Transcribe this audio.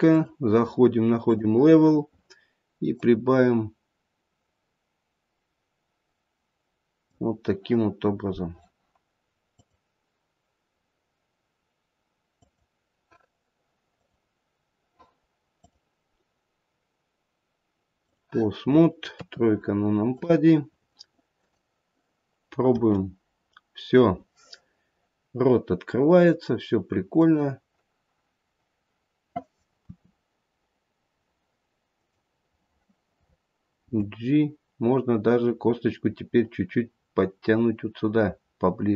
ссылочка. Заходим, находим level и прибавим вот таким вот образом. Посмот, тройка на нампаде. Пробуем. Все. Рот открывается, все прикольно. G. Можно даже косточку теперь чуть-чуть подтянуть вот сюда, поближе.